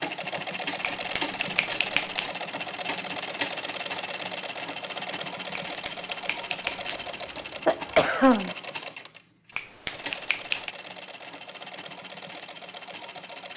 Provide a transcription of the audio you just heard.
(no speech)